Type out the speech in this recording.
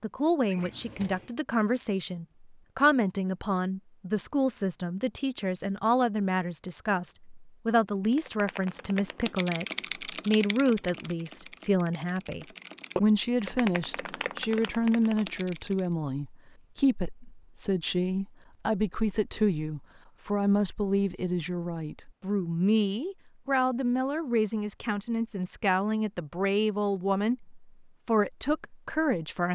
the cool way in which she conducted the conversation, commenting upon the school system, the teachers, and all other matters discussed, without the least reference to Miss Picolet, made Ruth, at least, feel unhappy. When she had finished, she returned the miniature to Emily. "Keep it," said she. "I bequeath it to you, for I must believe it is your right." "Through me?" growled the miller, raising his countenance and scowling at the brave old woman, for it took courage for